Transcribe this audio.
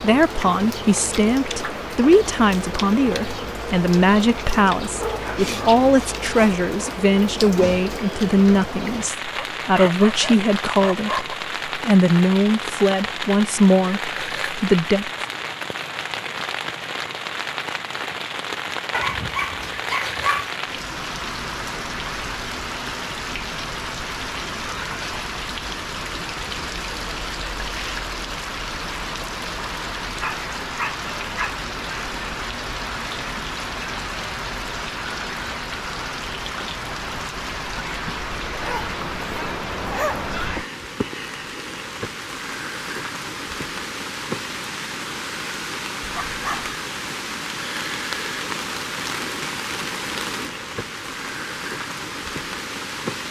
Thereupon he stamped 3 times upon the earth, and the magic palace, with all its treasures, vanished away into the nothingness out of which he had called it, and the gnome fled once more to the depths.